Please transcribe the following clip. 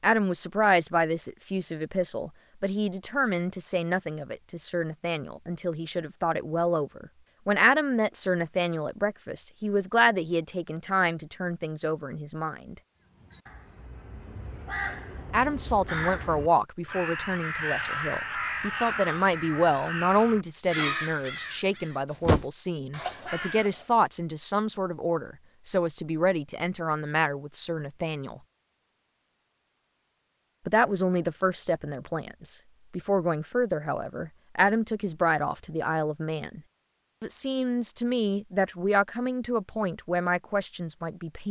Adam was surprised by this effusive epistle, but he determined to say nothing of it to Sir Nathaniel until he should have thought it well over. When Adam met Sir Nathaniel at breakfast, he was glad that he had taken time to turn things over in his mind. Adam Salton went for a walk before returning to Lesser Hill. He felt that it might be well, not only to steady his nerves, shaken by the horrible scene, but to get his thoughts into some sort of order, so as to be ready to enter on the matter with Sir Nathaniel. But that was only the first step in their plans. Before going further, however, Adam took his bride off to the Isle of Man. It seems to me that we are coming to a point where my questions might be painful.